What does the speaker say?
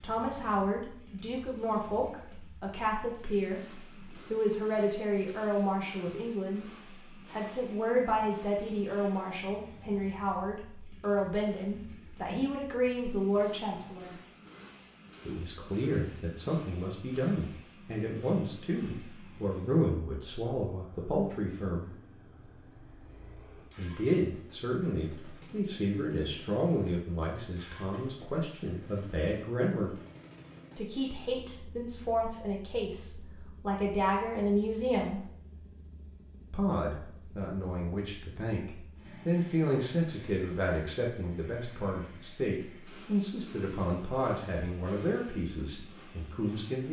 Thomas Howard, Duke of Norfolk, a Catholic peer, who was hereditary Earl Marshal of England, had sent word by his deputy Earl Marshal, Henry Howard, Earl Bendon, that he would agree with the Lord Chancellor. It was clear that something must be done, and at once, too, or ruin would swallow up the poultry firm. It did, certainly. They savored as strongly of mice as Tom's question of bad grammar. To keep hate thenceforth in a case, like a dagger in a museum. Pod, not knowing which to thank, then feeling sensitive about accepting the best part of the steak, insisted upon Pod's having one of their pieces, and coonskined